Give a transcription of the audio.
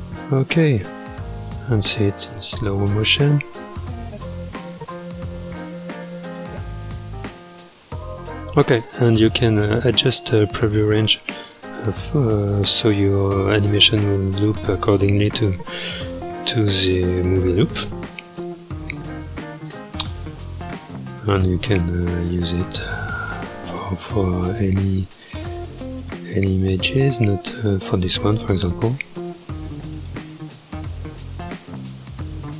Okay, and see it in slow motion. Okay, and you can adjust the preview range so your animation will loop accordingly to the movie loop. And you can use it for any images, not for this one, for example.